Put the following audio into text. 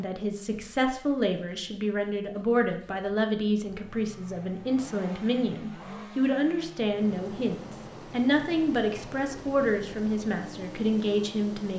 that his successful labours should be rendered abortive by the levities and caprices of an insolent minion, he would understand no hints, and nothing but express orders from his master could engage him to make